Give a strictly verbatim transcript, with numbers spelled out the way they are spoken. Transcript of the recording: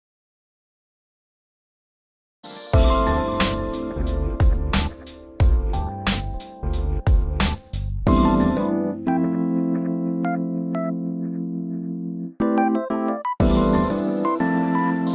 (no speech)